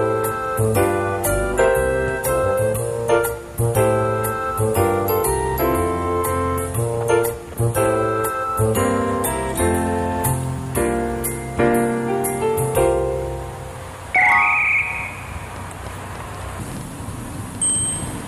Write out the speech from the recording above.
(no speech)